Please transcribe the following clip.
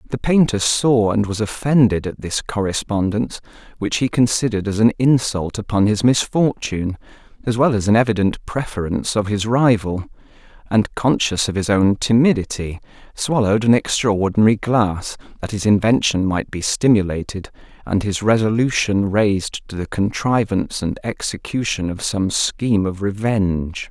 The painter saw and was offended at this correspondence, which he considered as an insult upon his misfortune, as well as an evident preference of his rival, and, conscious of his own timidity, swallowed an extraordinary glass, that his invention might be stimulated, and his resolution raised to the contrivance and execution of some scheme of revenge.